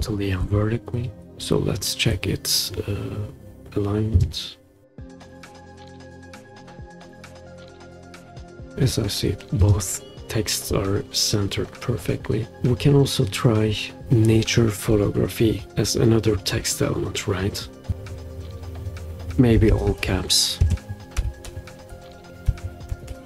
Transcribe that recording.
horizontally and vertically. So let's check its alignment. As I see, both texts are centered perfectly. We can also try nature photography as another text element, right? Maybe all caps.